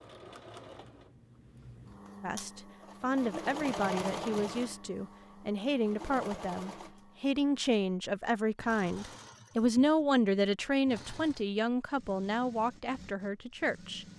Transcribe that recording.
Fond of everybody that he was used to, and hating to part with them, hating change of every kind. It was no wonder that a train of 20 young couple now walked after her to church,